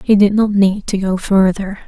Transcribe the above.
He did not need to go further.